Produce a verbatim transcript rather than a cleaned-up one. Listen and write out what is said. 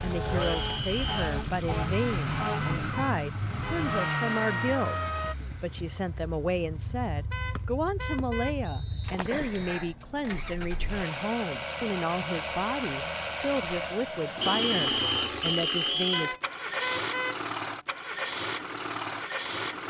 and the heroes prayed her, but in vain, and cried, "Cleanse us from our guilt." But she sent them away and said, "Go on to Malaya, and there you may be cleansed and return home, and in all his body filled with liquid fire, and that this vein is